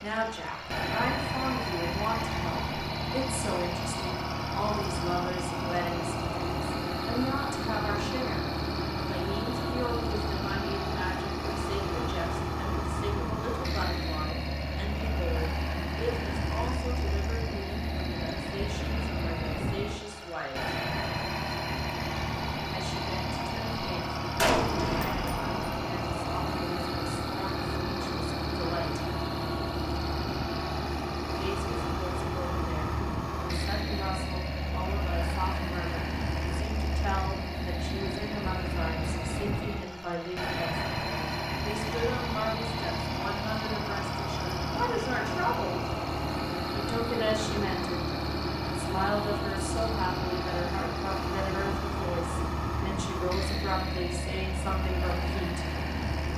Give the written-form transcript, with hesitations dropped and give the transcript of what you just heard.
Now, Jack, I'm fond of you and want to help. It's so interesting, all these lovers and weddings and things, and not to have our share. Clinging to the old wisdom I made magic with sacred jest and with the sake of a little butterfly, and behold, it has also delivered me from the vexations of my vexatious wife. As she bent to turn against me, and softly with scorn speechless with delight. Face was closing over there, and sudden rustle, followed by a soft murmur, seemed to tell that she was in her mother's arms, sinking in by Lady Betsy. They stood on marble steps, one mother abreast each other. What is our trouble? He took it as she meant it, and smiled at her so happily that her heart felt better as the voice. Then she rose abruptly, saying something about heat.